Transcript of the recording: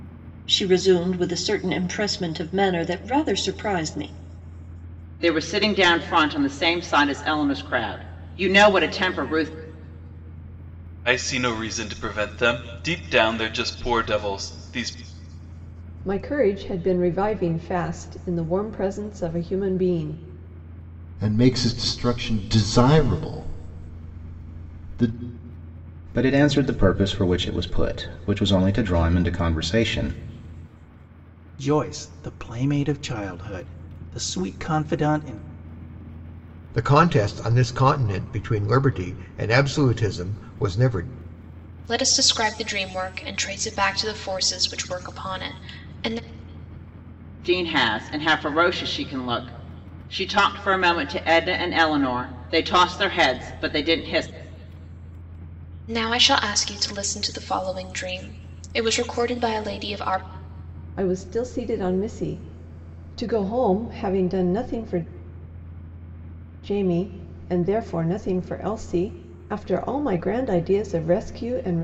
she resumed with a certain empressement of manner that rather surprised me. They were sitting down front on the same side as Eleanor's crowd. You know what a temper Ruth... I see no reason to prevent them. Deep down, they're just poor devils. These... My courage had been reviving fast in the warm presence of a human being. And makes its destruction desirable. But it answered the purpose for which it was put, which was only to draw him into conversation. Joyce, the playmate of childhood, the sweet confidant in... The contest on this continent between liberty and absolutism was never... Let us describe the dream work and trace it back to the forces which work upon it, and... Jean has, and how ferocious she can look. She talked for a moment to Edna and Eleanor. They tossed their heads, but they didn't hiss. Now I shall ask you to listen to the following dream. It was recorded by a lady of our... I was still seated on Missy. To go home, having done nothing for Jamie, and therefore nothing for Elsie, after all my grand ideas of rescue and